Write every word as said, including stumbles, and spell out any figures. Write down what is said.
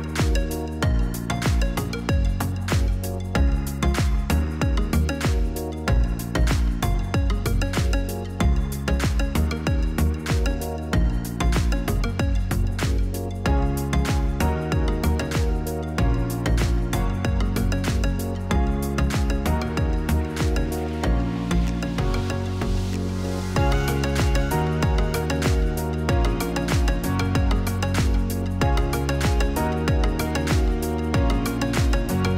(no speech)